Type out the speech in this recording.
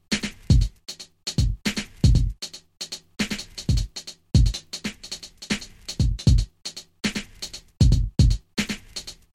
(no speech)